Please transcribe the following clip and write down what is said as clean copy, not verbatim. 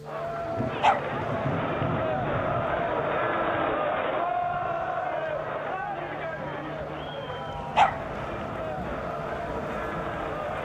(no speech)